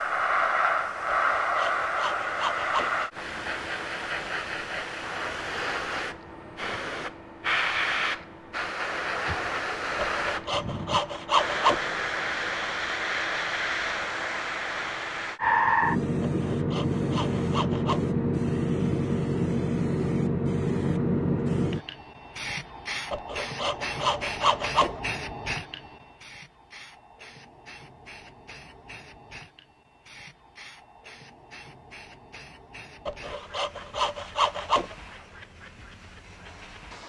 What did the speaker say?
(no speech)